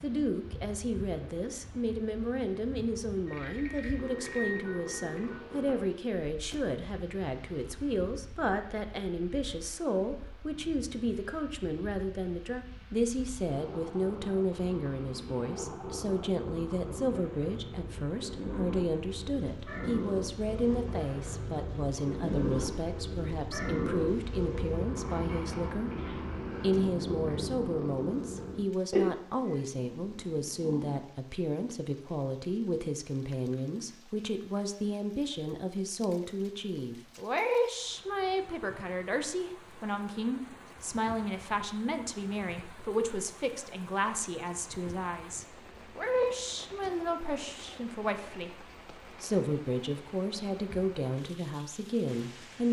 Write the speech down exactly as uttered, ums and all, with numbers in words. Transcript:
The Duke, as he read this, made a memorandum in his own mind that he would explain to his son that every carriage should have a drag to its wheels, but that an ambitious soul would choose to be the coachman rather than the driver. This he said with no tone of anger in his voice, so gently that Silverbridge, at first, hardly understood it. He was red in the face, but was in other respects perhaps improved in appearance by his liquor. In his more sober moments, he was not always able to assume that appearance of equality with his companions, which it was the ambition of his soul to achieve. "Where's my paper cutter, Darcy?" went on King, smiling in a fashion meant to be merry, but which was fixed and glassy as to his eyes. "Where's my little present for Wifely?" Silverbridge, of course, had to go down to the house again, and